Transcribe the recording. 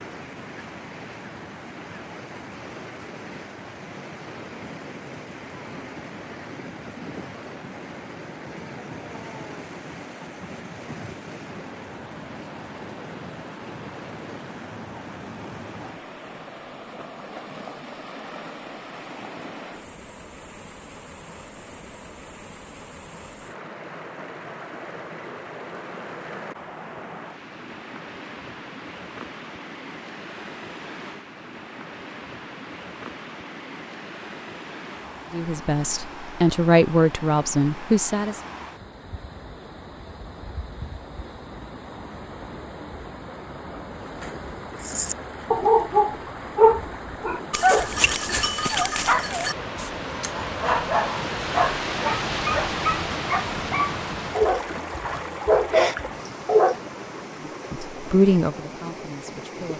Do his best, and to write word to Robson, who satisfied. Brooding over the confidence which Philip